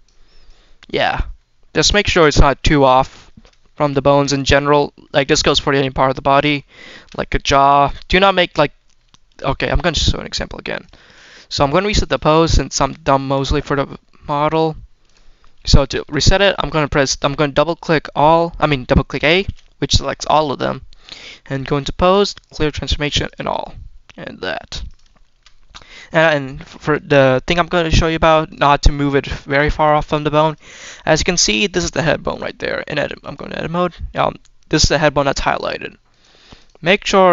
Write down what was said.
Yeah, just make sure it's not too off from the bones in general. Like, this goes for any part of the body, like a jaw. Do not make like, okay, I'm going to show an example again. So I'm going to reset the pose since I'm dumb mostly for the model. So to reset it, I'm going to double click A, which selects all of them, and go into pose, clear transformation and all, and that. And for the thing I'm going to show you about, not to move it very far off from the bone. As you can see, this is the head bone right there. In edit, I'm going to edit mode. This is the head bone that's highlighted. Make sure